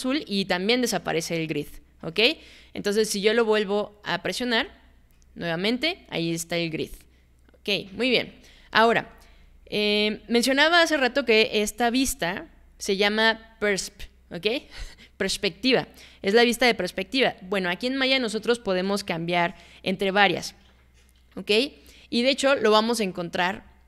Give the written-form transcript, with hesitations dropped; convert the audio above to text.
azul y también desaparece el grid, ¿ok? Entonces, si yo lo vuelvo a presionar, nuevamente, ahí está el grid. Ok, muy bien. Ahora, mencionaba hace rato que esta vista se llama persp, ¿ok? Perspectiva. Es la vista de perspectiva. Bueno, aquí en Maya nosotros podemos cambiar entre varias, ¿ok? Y de hecho lo vamos a encontrar